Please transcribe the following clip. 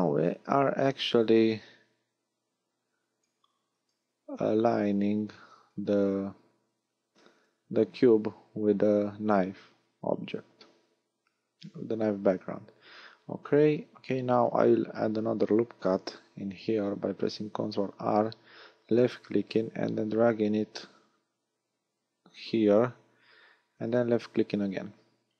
we are actually aligning the cube with the knife object, the knife background. Okay, now I will add another loop cut in here by pressing Ctrl R, left clicking and then dragging it here and then left clicking again.